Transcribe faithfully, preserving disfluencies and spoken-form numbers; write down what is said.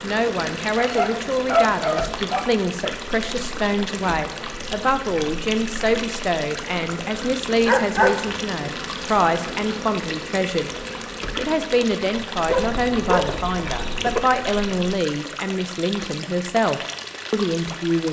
No one, however rich or regardless, would fling such precious stones away. Above all, gems so bestowed, and, as Miss Lees has reason to know, prized and fondly treasured. It has been identified not only by the finder, but by Eleanor Lees and Miss Linton herself. The interview was